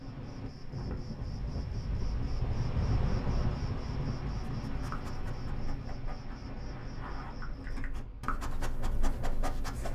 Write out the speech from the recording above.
(no speech)